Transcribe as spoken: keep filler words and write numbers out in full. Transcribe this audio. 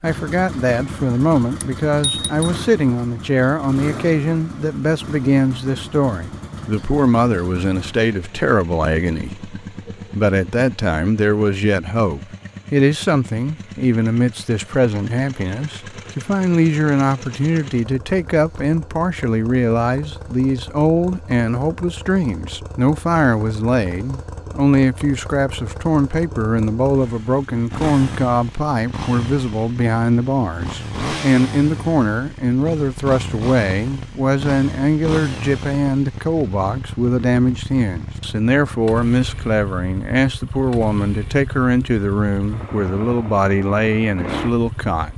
I forgot that for the moment because I was sitting on the chair on the occasion that best begins this story. The poor mother was in a state of terrible agony, but at that time there was yet hope. It is something, even amidst this present happiness, to find leisure and opportunity to take up and partially realize these old and hopeless dreams. No fire was laid, only a few scraps of torn paper and the bowl of a broken corncob pipe were visible behind the bars. And in the corner, and rather thrust away, was an angular japanned coal box with a damaged hinge. And therefore Miss Clavering asked the poor woman to take her into the room where the little body lay in its little cot.